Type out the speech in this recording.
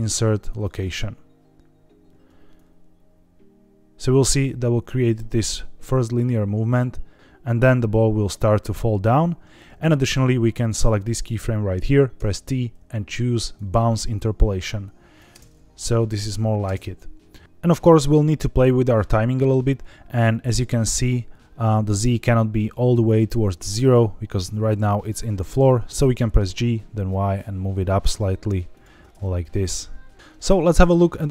insert location. So we'll see that will create this first linear movement, and then the ball will start to fall down. And additionally, we can select this keyframe right here, press T, and choose bounce interpolation. So this is more like it. And of course, we'll need to play with our timing a little bit. And as you can see, the Z cannot be all the way towards the 0 because right now it's in the floor. So we can press G, then Y, and move it up slightly like this. So let's have a look at